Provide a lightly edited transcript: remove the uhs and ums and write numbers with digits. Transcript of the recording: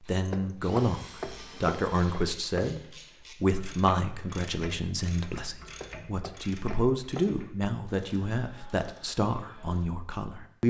"Then go along," Dr. Arnquist said, "with my congratulations and blessing. What do you propose to do now that you have that star on your collar?"